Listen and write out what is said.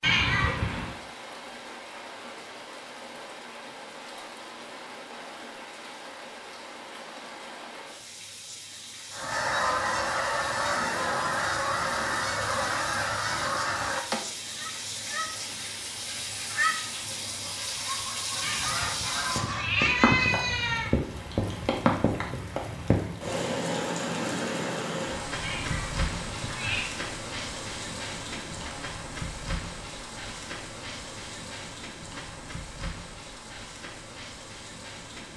(no speech)